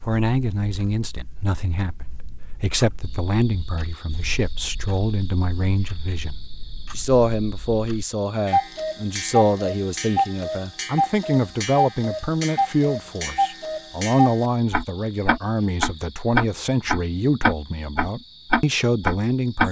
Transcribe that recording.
For an agonizing instant nothing happened, except that the landing party from the ship strolled into my range of vision. She saw him before he saw her, and you saw that he was thinking of her. I'm thinking of developing a permanent field force, along the lines of the regular armies of the 20th century you told me about. He showed the landing party